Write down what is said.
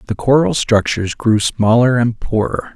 The coral structures grew smaller and poorer.